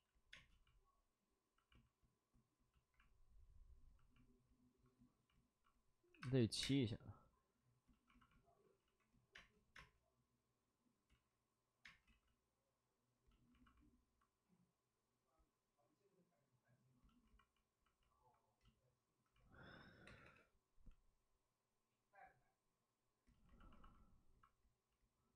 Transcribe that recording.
得切一下。